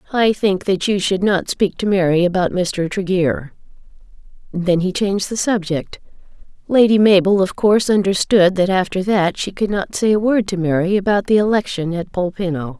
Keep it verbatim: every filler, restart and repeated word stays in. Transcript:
I think that you should not speak to Mary about Mister Tregear." Then he changed the subject. Lady Mabel, of course, understood that after that she could not say a word to Mary about the election at Polpenno.